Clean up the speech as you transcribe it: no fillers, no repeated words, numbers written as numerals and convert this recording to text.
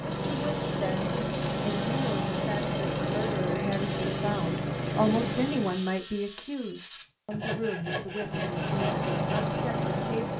Almost anyone might be accused. The room with the whip in his hand, upset the table,